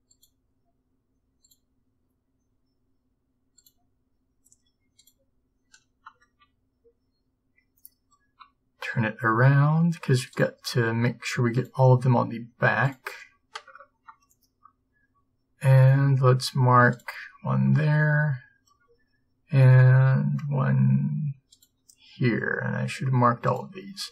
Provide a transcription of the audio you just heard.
Turn it around because we've got to make sure we get all of them on the back. And let's mark one there and one here. And I should have marked all of these.